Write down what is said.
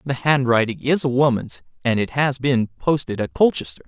The handwriting is a woman's, and it has been posted at Colchester.